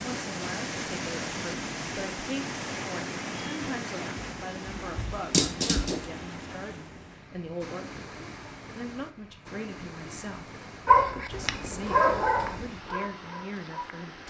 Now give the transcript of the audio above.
Once in a while, they gave a bird a cake or a nut, 10 times enough by the number of bugs and worms he had in his garden and the Old Orchard. And I'm not much afraid of him myself, but just the same, I wouldn't dare go near enough for him to